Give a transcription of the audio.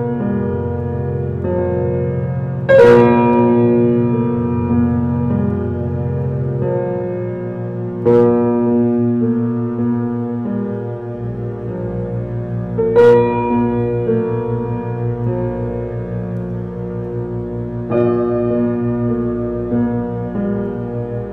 (no speech)